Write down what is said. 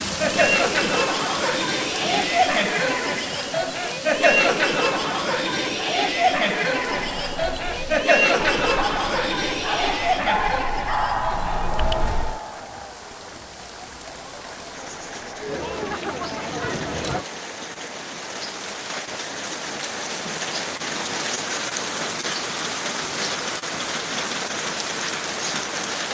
(no speech)